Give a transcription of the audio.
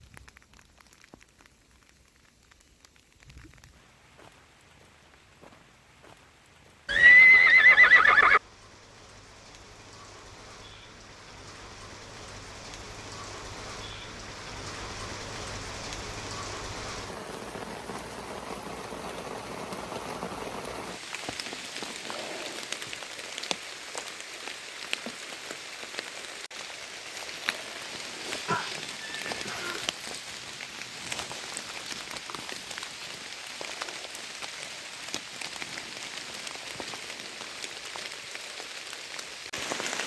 (no speech)